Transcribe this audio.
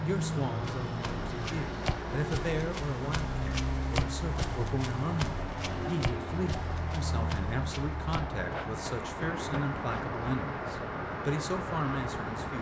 Your swans are wonders indeed, and if a bear or a wild cat or a serpent were born among you, ye would flee. Himself in absolute contact with such fierce and implacable enemies. But he so far mastered his fear